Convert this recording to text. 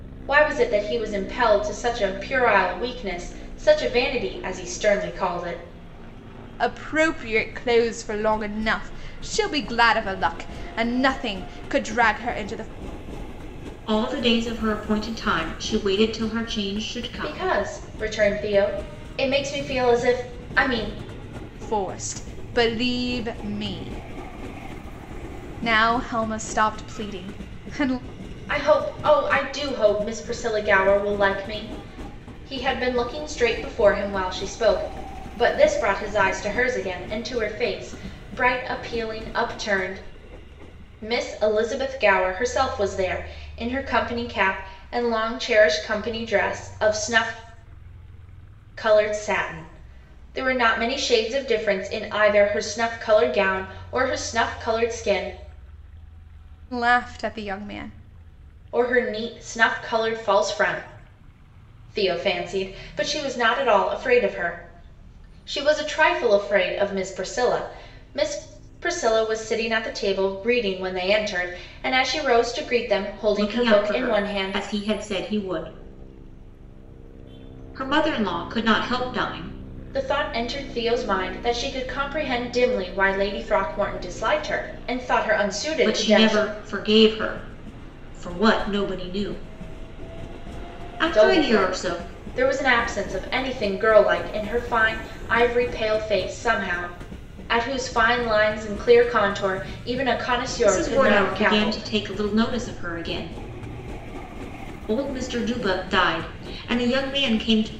Why was it that he was impelled to such a puerile weakness, such a vanity, as he sternly called it? Appropriate clothes for long enough. She'll be glad of her luck, and nothing could drag her into the... All the days of her appointed time, she waited till her change should come. Because, returned Theo, it makes me feel as if, forced. Believe me. Now Helma stopped pleading, and I do hope Miss Priscilla Gower will like me. He had been looking straight before him while she spoke, but this brought his eyes to hers again, and to her face, bright, appealing, upturned. Miss Elizabeth Gower herself was there, in her company cap and long-cherished company dress of snuff-colored satin. There were not many shades of difference in either her snuff-colored gown or her snuff-colored skin. Laughed at the young man. Or her neat, snuff-colored false front, Theo fancied, but she was not at all afraid of her. She was a trifle afraid of Miss Priscilla. Miss Priscilla was sitting at the table reading when they entered, and as she rose to greet them, holding her book in one hand, as he had said he would. Her mother-in-law could not help dying. The thought entered Theo's mind that she could comprehend dimly why Lady Throckmorton disliked her, and thought her unsuited but to she never forgave her, for what nobody knew. After a year or so, there was an absence of anything girl-like in her fine, ivory-pale face somehow, at whose fine lines and clear contour even a connoisseur could not have cavilled. Began to take a little notice of her again. Old Mr. Duba died, and a young man came to